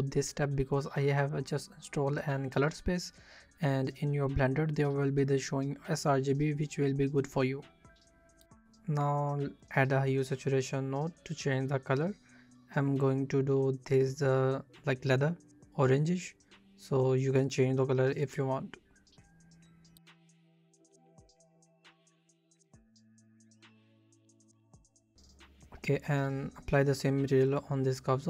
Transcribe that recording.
this step because I have just installed an color space, and in your Blender there will be the showing sRGB, which will be good for you. Now add a hue saturation node to change the color. I'm going to do this like leather orangish, so you can change the color if you want. Okay, and apply the same material on this curve.